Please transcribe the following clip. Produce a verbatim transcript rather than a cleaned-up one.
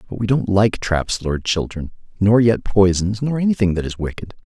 But we don't like traps, Lord children, nor yet poisons, nor anything that is wicked.